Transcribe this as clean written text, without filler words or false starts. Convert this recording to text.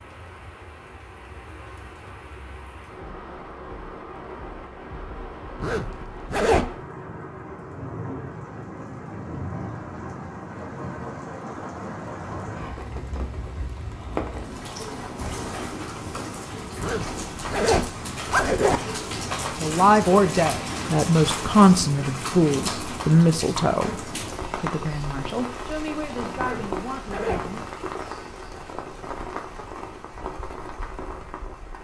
Alive or dead. That most consummate of fools, the mistletoe, said the Grand Marshal. Show me where this bargain you want me to.